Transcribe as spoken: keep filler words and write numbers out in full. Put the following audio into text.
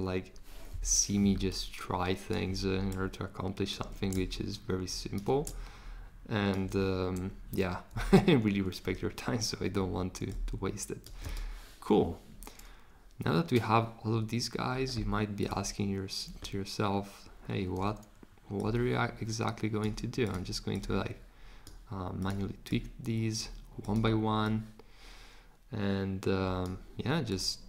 like see me just try things uh, in order to accomplish something which is very simple. And um, yeah, I really respect your time, so I don't want to, to waste it. Cool. Now that we have all of these guys, you might be asking your, to yourself, hey, what what are you exactly going to do? I'm just going to like uh, manually tweak these one by one, and um, yeah, just